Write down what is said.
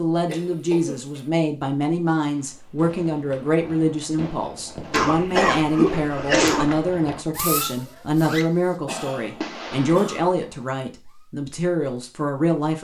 The legend of Jesus was made by many minds working under a great religious impulse. One man adding a parable, another an exhortation, another a miracle story, and George Eliot to write the materials for a real-life